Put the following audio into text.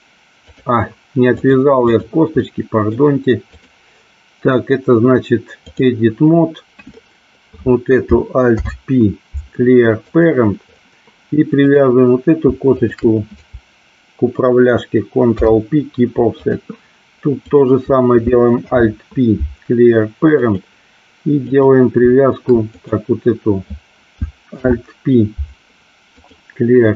Не отвязал я косточки, пардоньте. Так, это значит Edit Mode. Вот эту Alt-P Clear Parent. И привязываем вот эту косточку к управляшке Ctrl-P Keep Offset. Тут то же самое делаем Alt-P Clear Parent. И делаем привязку, как вот эту Alt-P Clear